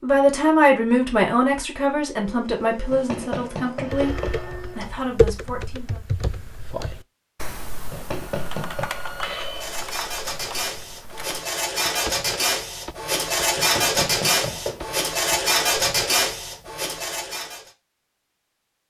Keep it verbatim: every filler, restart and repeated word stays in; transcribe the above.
By the time I had removed my own extra covers and plumped up my pillows and settled comfortably, I thought of those fourteen... Fine.